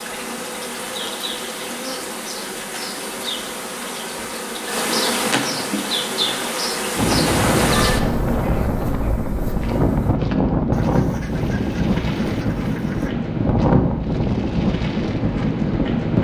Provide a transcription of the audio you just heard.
(no speech)